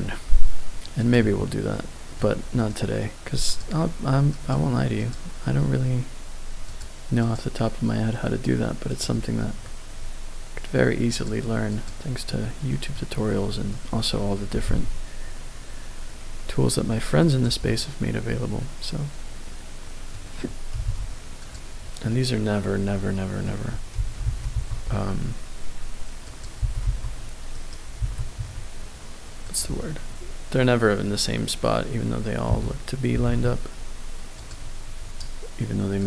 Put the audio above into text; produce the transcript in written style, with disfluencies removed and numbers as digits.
And maybe we'll do that, but not today, because I won't lie to you, I don't really know off the top of my head how to do that, but it's something that I could very easily learn thanks to YouTube tutorials and also all the different tools that my friends in the space have made available. So, and these are never what's the word? They're never in the same spot, even though they all look to be lined up, even though they